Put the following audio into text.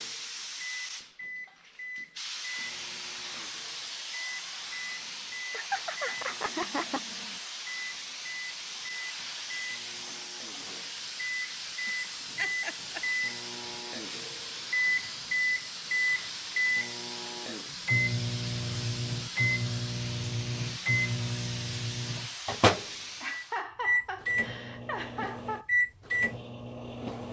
(no speech)